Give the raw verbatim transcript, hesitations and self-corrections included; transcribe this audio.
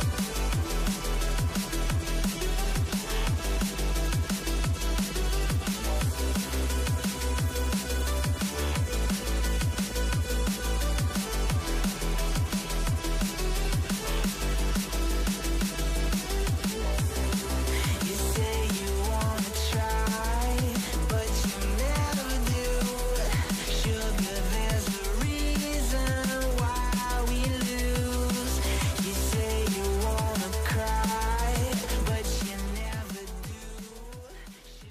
(no speech)